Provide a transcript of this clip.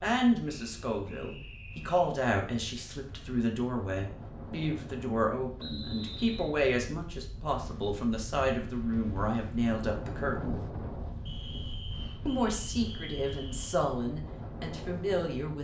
And Mrs. Scoville," he called out as she slipped through the doorway, "leave the door open, and keep away as much as possible from the side of the room where I have nailed up the curtain." More secretive and sullen, and familiar with